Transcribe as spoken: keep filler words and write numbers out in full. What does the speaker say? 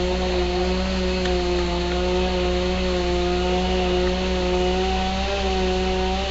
(no speech)